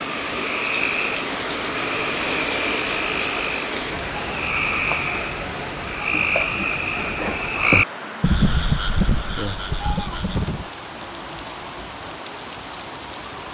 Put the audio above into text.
ya